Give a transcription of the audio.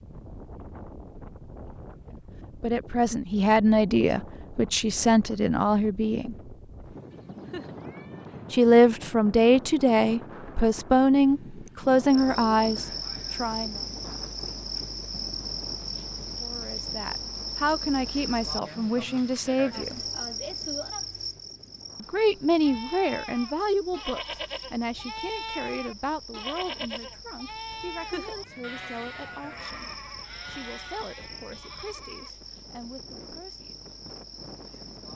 But at present he had an idea which she scented in all her being. She lived from day to day, postponing, closing her eyes, trying horror is that. How can I keep myself from wishing to save you? A great many rare and valuable books, and as she can't carry it about the world in her trunk, he recommends her to sell it at auction. She will sell it, of course, at Christie's, and with the proceeds